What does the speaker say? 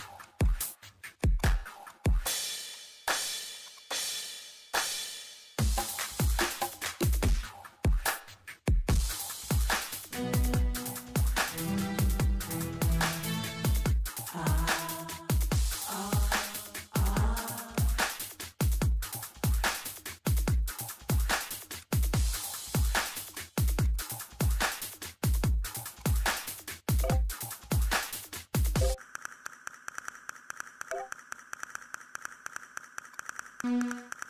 (no speech)